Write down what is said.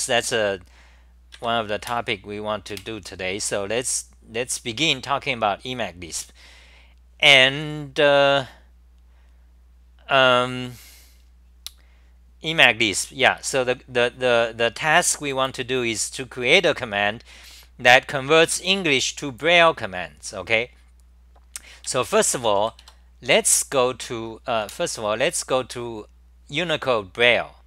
that's one of the topic we want to do today. So let's begin talking about EMAG-Lisp. And EMAG-Lisp, yeah. So the task we want to do is to create a command that converts English to Braille commands. Okay. So first of all, let's go to Unicode Braille.